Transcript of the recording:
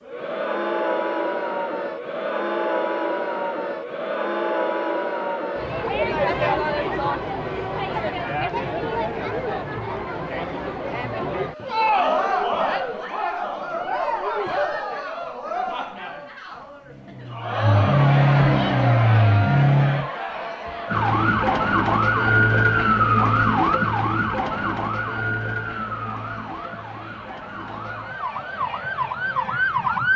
(no speech)